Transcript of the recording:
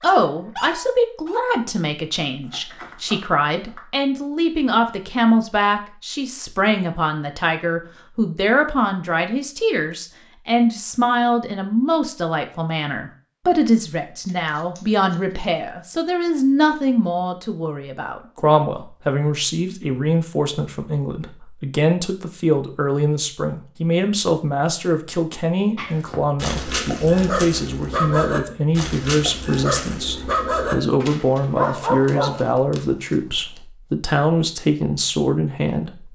"Oh, I shall be glad to make a change," she cried, and leaping off the camel's back, she sprang upon the tiger, who thereupon dried his tears and smiled in a most delightful manner. "But it is wrecked now beyond repair, so there is nothing more to worry about." Cromwell, having received a reinforcement from England, again took the field early in the spring. He made himself master of Kilkenny and Clonmel, the only places where he met with any vigorous resistance, but was overborne by the furious valor of the troops. The town was taken sword in hand,